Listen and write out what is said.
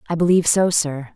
I believe so, sir.